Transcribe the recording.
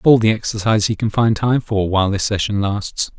all the exercise you can find time for while this session lasts.